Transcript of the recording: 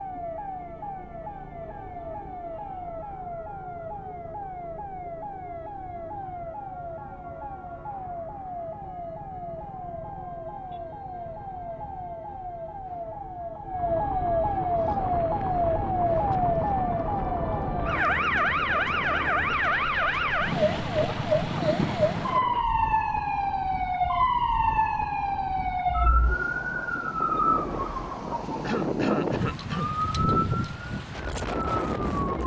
(no speech)